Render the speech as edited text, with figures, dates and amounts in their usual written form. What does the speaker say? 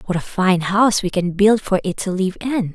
What a fine house we can build for it to live in.